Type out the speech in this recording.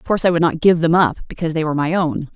Of course, I would not give them up because they were my own.